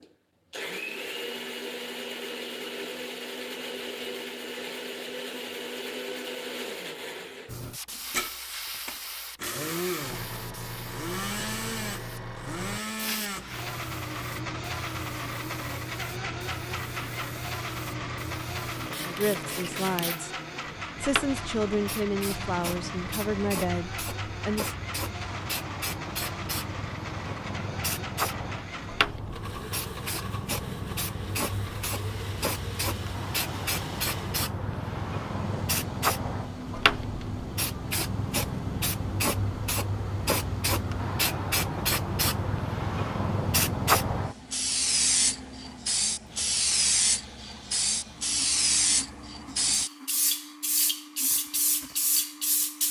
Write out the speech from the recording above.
Drifts and slides. Sisson's children came in with flowers and covered my bed, and